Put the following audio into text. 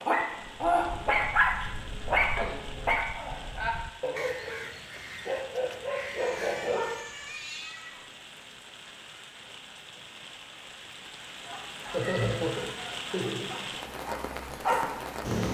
(no speech)